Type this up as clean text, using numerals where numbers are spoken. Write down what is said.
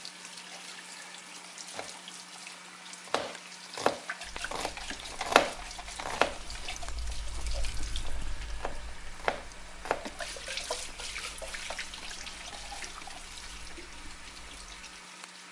(no speech)